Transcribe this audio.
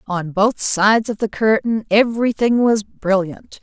On both sides of the curtain, everything was brilliant.